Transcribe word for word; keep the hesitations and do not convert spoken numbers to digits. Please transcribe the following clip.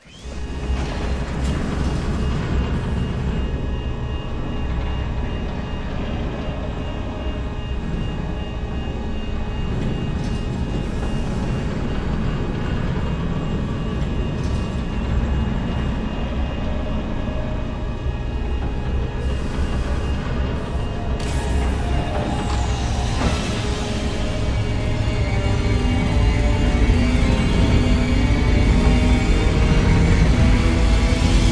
(no speech)